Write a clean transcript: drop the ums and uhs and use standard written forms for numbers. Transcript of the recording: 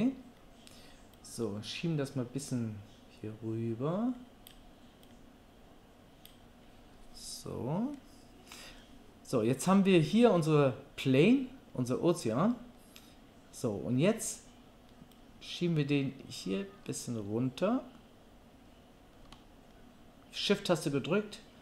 So, schieben das mal ein bisschen hier rüber. So. So, jetzt haben wir hier unsere Plane, unser Ozean. So, und jetzt schieben wir den hier ein bisschen runter. Shift-Taste gedrückt